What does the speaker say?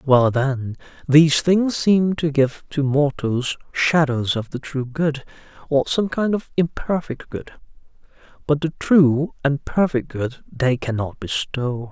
Well then, these things seem to give to mortals shadows of the true good, or some kind of imperfect good. But the true and perfect good they cannot bestow.